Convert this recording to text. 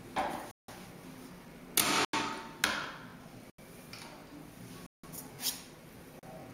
(no speech)